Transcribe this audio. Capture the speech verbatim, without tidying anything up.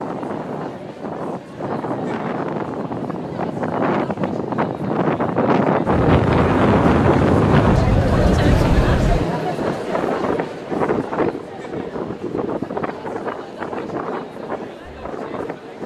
(no speech)